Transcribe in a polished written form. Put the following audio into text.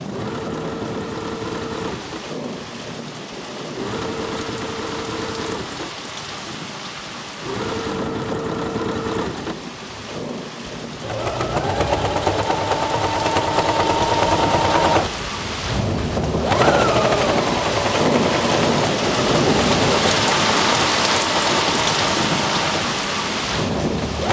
(no speech)